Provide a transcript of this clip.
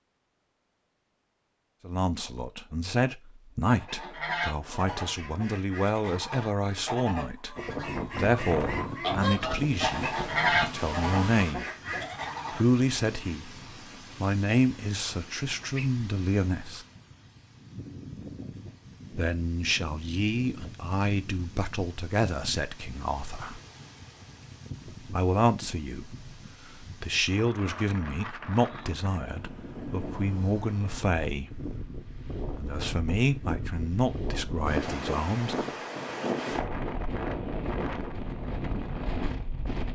Sir Lancelot, and said: "Knight, thou fightest wonderly well as ever I saw knight. Therefore, an it please you, tell me your name." Truly, said he, "My name is Sir Tristram de Lyonesse." "Then shall ye and I do battle together," said King Arthur. "I will answer you. This shield was given me, not desired, of Queen Morgan le Fay. And as for me, I can not describe these arms.